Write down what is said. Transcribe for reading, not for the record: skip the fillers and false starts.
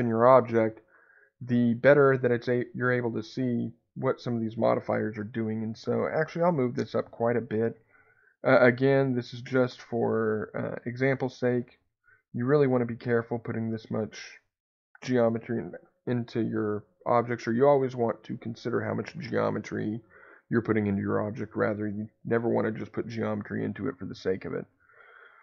in your object, the better that you're able to see what some of these modifiers are doing. And so actually I'll move this up quite a bit. Again, this is just for example's sake. You really want to be careful putting this much geometry into your objects, or you always want to consider how much geometry you're putting into your object. Rather, you never want to just put geometry into it for the sake of it.